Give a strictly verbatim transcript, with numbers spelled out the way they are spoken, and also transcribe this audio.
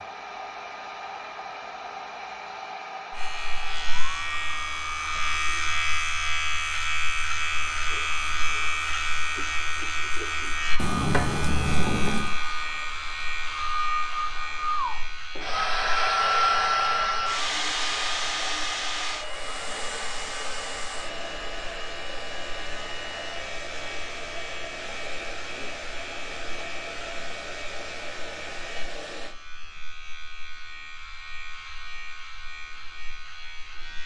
(no speech)